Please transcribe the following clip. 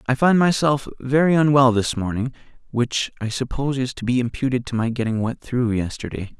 I find myself very unwell this morning, which I suppose is to be imputed to my getting wet through yesterday.